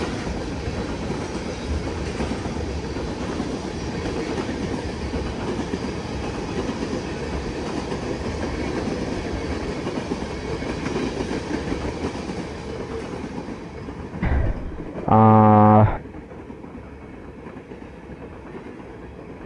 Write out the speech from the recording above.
(no speech)